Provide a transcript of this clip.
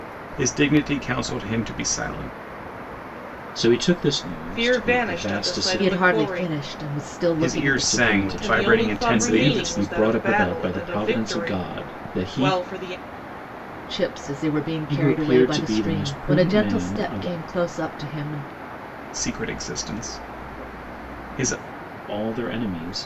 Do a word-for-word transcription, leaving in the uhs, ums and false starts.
His dignity counseled him to be silent. So he took this news. Fear vanished at the sight of the He had hardly finished and was still looking. His ears sang with vibrating intensity. It was brought about by the providence of God that he. Well, for the chips as they were being carried away by the stream, when a gentle step came close up to him and secret existence. His all their enemies